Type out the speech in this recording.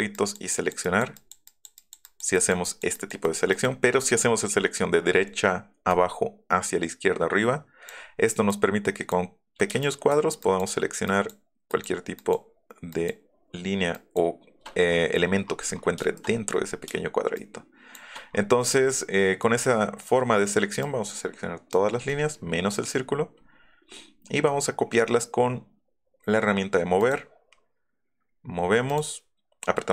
y seleccionar. Si hacemos este tipo de selección, pero si hacemos la selección de derecha abajo hacia la izquierda arriba, esto nos permite que con pequeños cuadros podamos seleccionar cualquier tipo de línea o elemento que se encuentre dentro de ese pequeño cuadradito. Entonces, con esa forma de selección vamos a seleccionar todas las líneas menos el círculo y vamos a copiarlas con la herramienta de mover. Movemos, apretamos